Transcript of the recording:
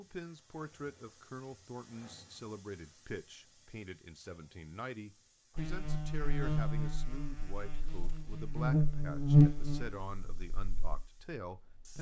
Pin's portrait of Colonel Thornton's celebrated Pitch, painted in 1790, presents a terrier having a smooth white coat with a black patch at the set-on of the undocked tail,